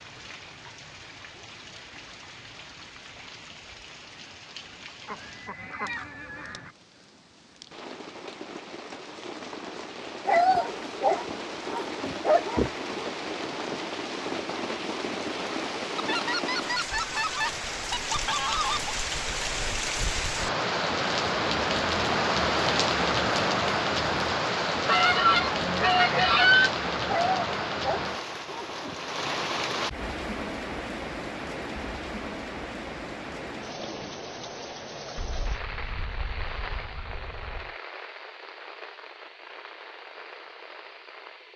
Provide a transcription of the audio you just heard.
(no speech)